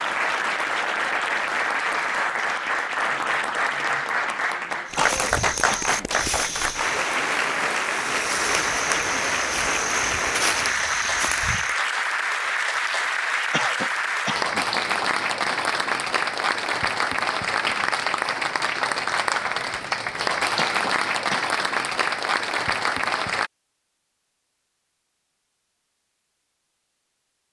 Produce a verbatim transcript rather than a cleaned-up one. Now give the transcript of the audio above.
(no speech)